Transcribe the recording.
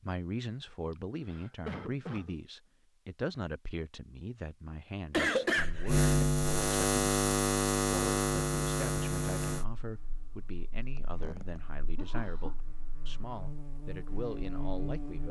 My reasons for believing it are briefly these. It does not appear to me that my hand is unworthy or that the establishment I can offer would be any other than highly desirable. Small, that it will in all likelihood